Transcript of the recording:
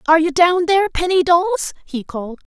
"Are you down there, penny dolls?" he called.